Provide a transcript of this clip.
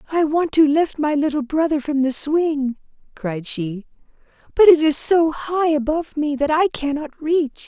"I want to lift my little brother from the swing," cried she, "but it is so high above me that I cannot reach."